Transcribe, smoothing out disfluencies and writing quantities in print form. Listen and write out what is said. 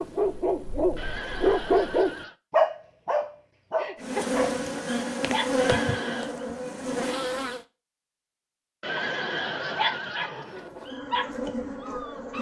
(no speech)